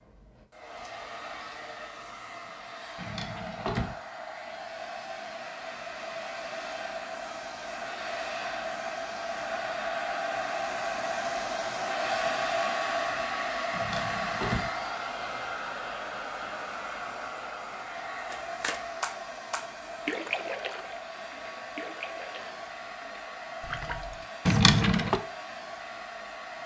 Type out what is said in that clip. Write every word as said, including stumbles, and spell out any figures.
(no speech)